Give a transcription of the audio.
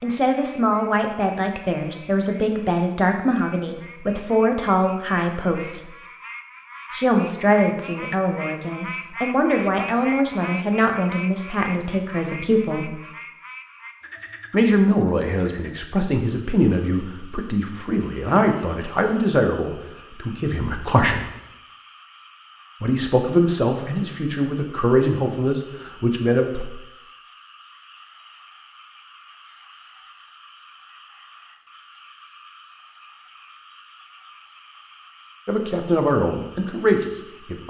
Instead of the small white bed like theirs, there was a big bed of dark mahogany with 4 tall, high posts. She almost dreaded seeing Elinor again, and wondered why Elinor's mother had not wanted Miss Patten to take her as a pupil. "Major Milroy has been expressing his opinion of you pretty freely, and I thought it highly desirable to give him a caution. What he spoke of himself and his future with a courage and hopefulness which men of a captain of our own, and courageous, if